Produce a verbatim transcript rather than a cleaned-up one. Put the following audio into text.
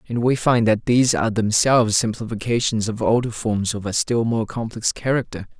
And we find that these are themselves simplifications of older forms of a still more complex character.